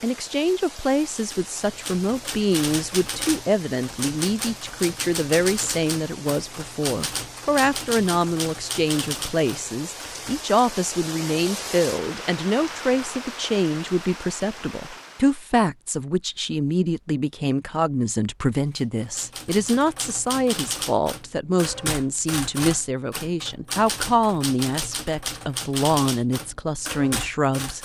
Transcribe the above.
An exchange of places with such remote beings would too evidently leave each creature the very same that it was before, for after a nominal exchange of places, each office would remain filled, and no trace of the change would be perceptible. Two facts of which she immediately became cognizant prevented this. It is not society's fault that most men seem to miss their vocation. How calm the aspect of the lawn and its clustering shrubs,